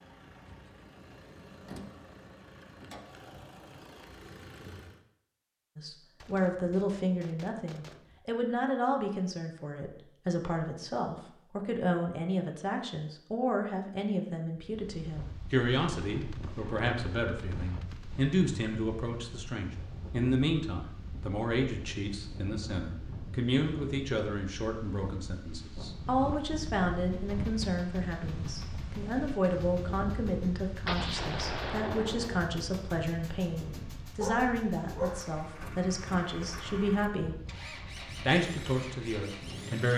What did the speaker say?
Where if the little finger knew nothing, it would not at all be concerned for it as a part of itself, or could own any of its actions, or have any of them imputed to him. Curiosity, or perhaps a better feeling, induced him to approach the stranger. In the meantime, the more aged chiefs in the center communed with each other in short and broken sentences. All which is founded in a concern for happiness, the unavoidable concomitant of consciousness, that which is conscious of pleasure and pain, desiring that itself that is conscious should be happy. Dash the torch to the earth, and bury